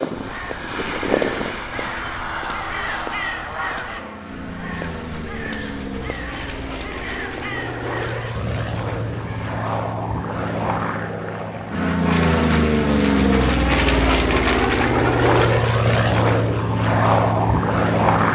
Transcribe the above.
(no speech)